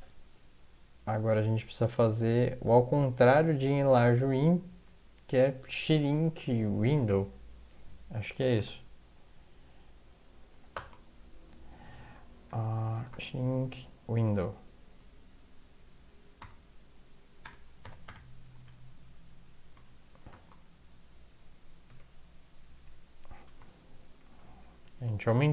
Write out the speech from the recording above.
Agora a gente precisa fazer o ao contrário de enlarge win, que é shrink window. Acho que é isso. Shrink window. A gente aumenta